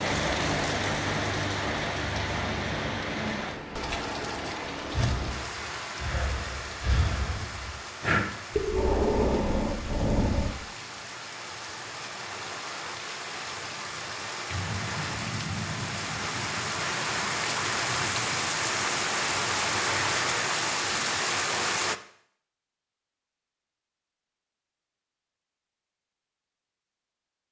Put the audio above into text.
(no speech)